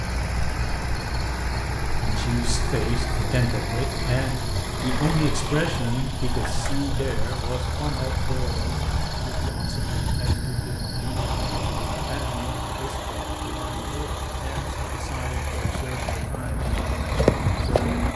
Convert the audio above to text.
Choose face attentively, and the only expression he could see there was one of the